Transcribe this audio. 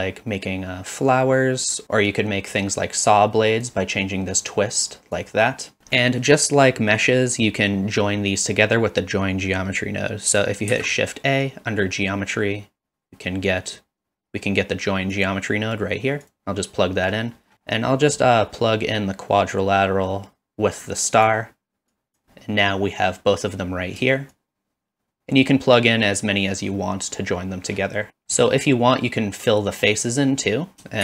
like making flowers, or you could make things like saw blades by changing this twist like that. And just like meshes, you can join these together with the join geometry node. So if you hit Shift A under geometry, we can get the join geometry node right here. I'll just plug that in, and I'll just plug in the quadrilateral with the star. And now we have both of them right here. And you can plug in as many as you want to join them together. So if you want, you can fill the faces in too.